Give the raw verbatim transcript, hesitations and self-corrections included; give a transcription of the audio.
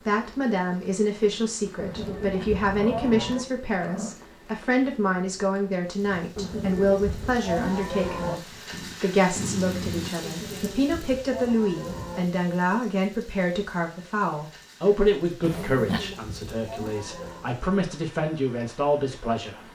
That, madame, is an official secret, but if you have any commissions for Paris, a friend of mine is going there tonight, and will with pleasure undertake them. The guests looked at each other. Peppino picked up a louis, and Danglars again prepared to carve the fowl. Open it with good courage, answered Hercules. I promise to defend you against all displeasure.